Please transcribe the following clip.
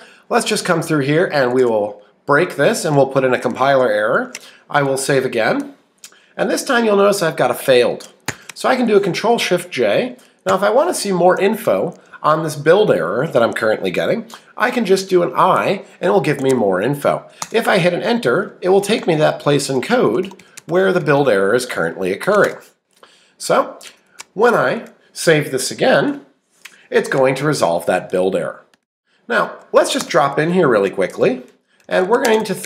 Let's just come through here and we will break this and we'll put in a compiler error. I will save again. And this time you'll notice I've got a failed. So I can do a Control-Shift-J. Now if I want to see more info on this build error that I'm currently getting, I can just do an I and it will give me more info. If I hit an enter, it will take me to that place in code where the build error is currently occurring. So when I save this again, it's going to resolve that build error. Now let's just drop in here really quickly and we're going to